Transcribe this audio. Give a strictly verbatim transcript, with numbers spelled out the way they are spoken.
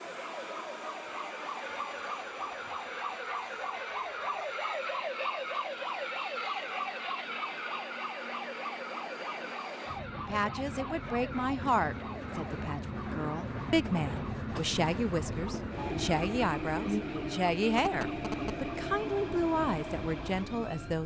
Patches, it would break my heart, said the Patchwork Girl. Big man, with shaggy whiskers, shaggy eyebrows, shaggy hair, but kindly blue eyes that were gentle as though